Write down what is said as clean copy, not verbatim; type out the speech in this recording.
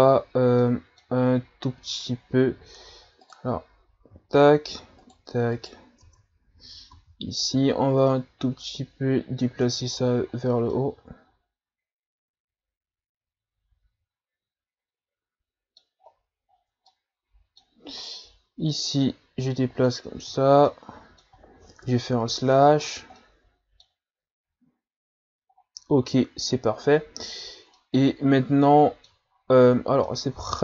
un tout petit peu. Alors, tac, tac. Ici, on va un tout petit peu déplacer ça vers le haut. Ici, je déplace comme ça. Je fais un slash. Ok, c'est parfait. Et maintenant, alors c'est